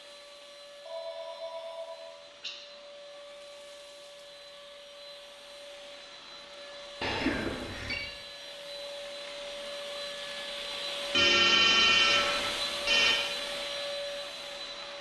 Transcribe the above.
(no speech)